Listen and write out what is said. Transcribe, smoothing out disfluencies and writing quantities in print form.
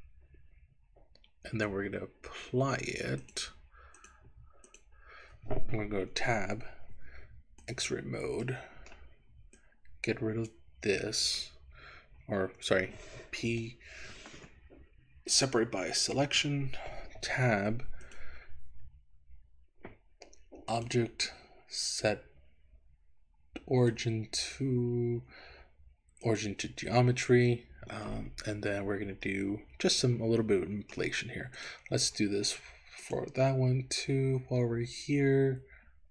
And then we're going to apply it. I'm going to go tab, X-ray mode, get rid of this, or sorry, P, separate by selection, tab, object, set origin to geometry, and then we're going to do just a little bit of inflation here. Let's do this for that one too while we're here.